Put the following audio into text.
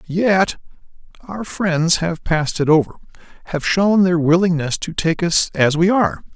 Yet, our friends have passed it over, have shown their willingness to take us as we are,